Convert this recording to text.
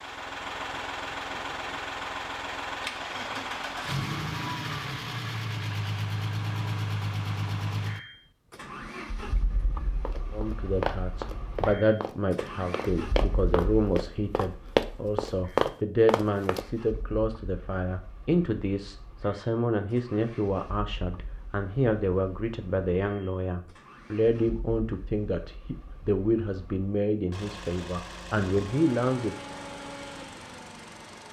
To get hurt, but that might have been because the room was heated. Also, the dead man was seated close to the fire. Into this, Sir Simon and his nephew were ushered, and here they were greeted by the young lawyer, led him on to think that the will has been made in his favor, and when he learned it,